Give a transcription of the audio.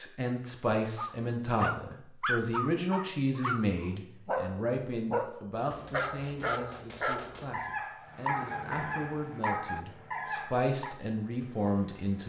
and spice Emmentaler, for the original cheese is made and ripened about the same as the Swiss classic, and is afterward malted, spiced, and reformed into